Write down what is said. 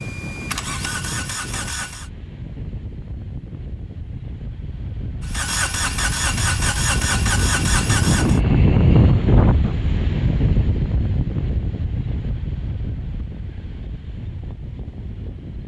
(no speech)